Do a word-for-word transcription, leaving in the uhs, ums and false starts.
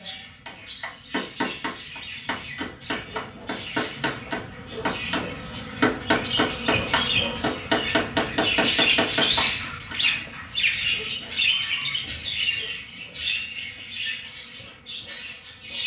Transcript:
(no speech)